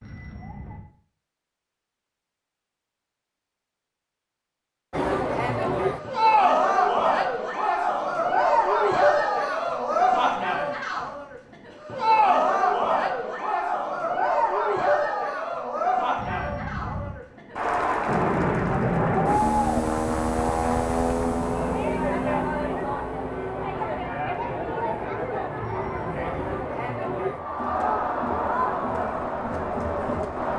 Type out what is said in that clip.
(no speech)